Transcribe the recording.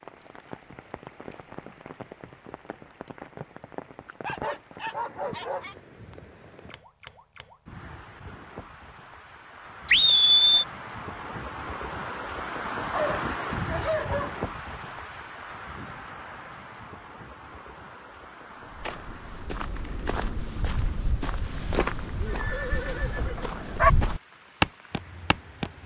(no speech)